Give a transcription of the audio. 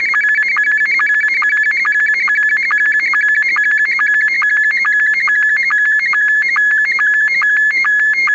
(no speech)